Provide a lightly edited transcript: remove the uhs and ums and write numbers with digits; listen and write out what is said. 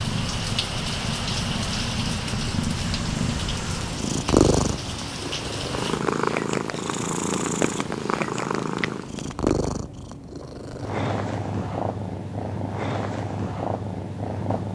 (no speech)